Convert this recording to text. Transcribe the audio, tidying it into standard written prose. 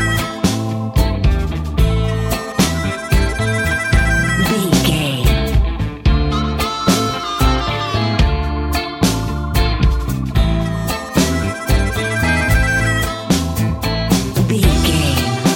(no speech)